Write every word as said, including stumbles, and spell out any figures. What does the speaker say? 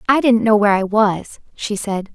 I didn't know where I was, she said.